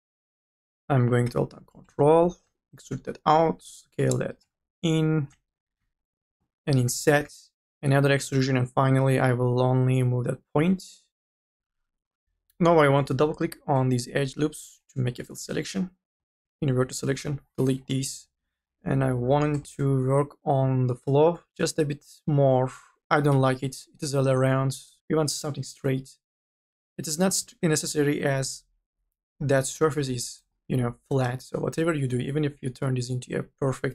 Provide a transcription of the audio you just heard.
I'm going to Alt and Control, extrude that out, scale that in, and in set, another extrusion, and finally I will only move that point. Now I want to double click on these edge loops to make a fill selection. Invert the selection, delete these, and I wanted to work on the flow just a bit more. I don't like it. It is all around. We want something straight. It is not necessary as that surface is, flat. So whatever you do, even if you turn this into a perfect